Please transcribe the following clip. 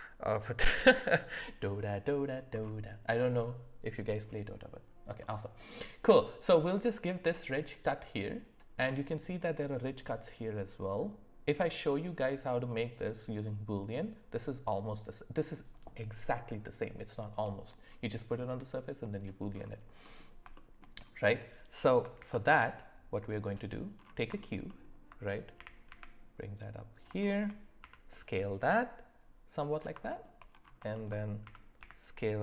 Dota. I don't know if you guys play Dota, but okay, awesome. Cool. So we'll just give this ridge cut here, and you can see that there are ridge cuts here as well. If I show you guys how to make this using Boolean, this is almost this is exactly the same. It's not almost. You just put it on the surface and then you Boolean it, right? So for that, what we're going to do, take a cube, right? Bring that up here, scale that somewhat like that, and then scale